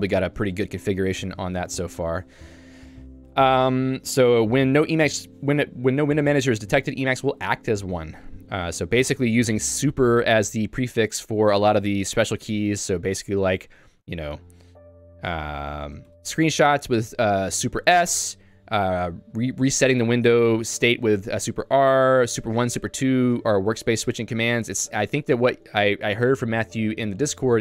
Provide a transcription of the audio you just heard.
We got a pretty good configuration on that so far. So when no window manager is detected, Emacs will act as one. So basically using super as the prefix for a lot of the special keys. So basically like, you know, screenshots with super S, resetting the window state with super R, super 1, super 2 are workspace switching commands. I think that what I heard from Matthew in the Discord